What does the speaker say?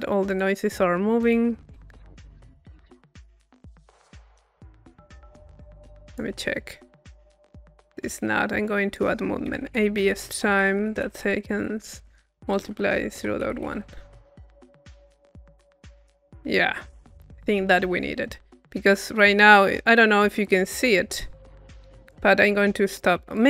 all the noises are moving. Let me check. It's not. I'm going to add movement. ABS time, that seconds, multiply 0.1. Yeah, I think that we need it. Because right now, I don't know if you can see it, but I'm going to stop.